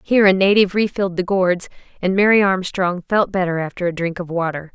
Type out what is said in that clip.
Here a native refilled the gourds, and Mary Armstrong felt better after a drink of water.